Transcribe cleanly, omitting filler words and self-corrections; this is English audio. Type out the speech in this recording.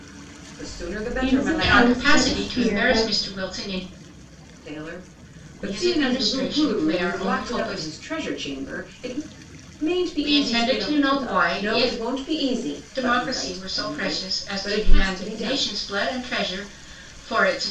The sooner the better. In our capacity to embarrass Mr. Wilson in Taylor. But seeing as the blue are locked up in his treasure chamber, it mayn't be easy. We intended to know why. No, it won't be easy. Democracy were so precious as to demand the nation's blood and treasure for its